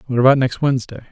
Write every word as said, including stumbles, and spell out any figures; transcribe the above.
What about next Wednesday?